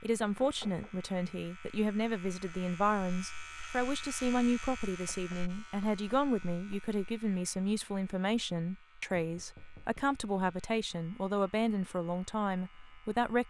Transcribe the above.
"It is unfortunate," returned he, "that you have never visited the environs, for I wish to see my new property this evening, and had you gone with me, you could have given me some useful information. Trees, a comfortable habitation, although abandoned for a long time, without record